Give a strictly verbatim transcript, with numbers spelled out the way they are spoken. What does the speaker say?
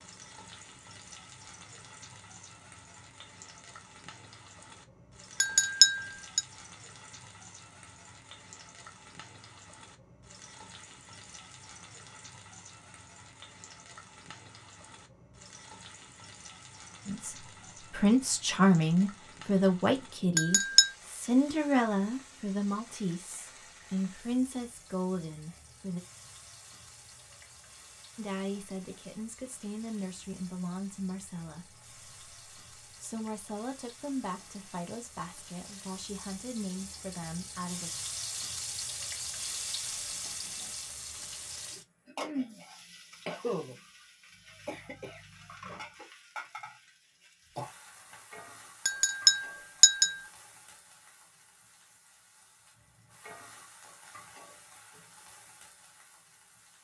Prince Charming for the white kitty, Cinderella for the Maltese, and Princess Golden for the... Daddy said the kittens could stay in the nursery and belong to Marcella. So Marcella took them back to Fido's basket while she hunted names for them out of the... Oh.